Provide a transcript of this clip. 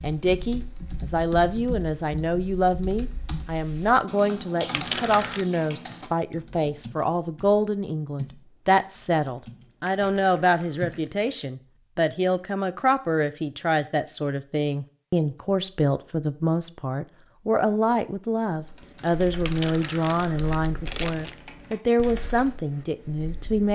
And Dickie, as I love you and as I know you love me, I am not going to let you cut off your nose to spite your face for all the gold in England. That's settled. I don't know about his reputation, but he'll come a cropper if he tries that sort of thing. And coarse-built, for the most part, were alight with love. Others were merely drawn and lined with work. But there was something, Dick knew, to be made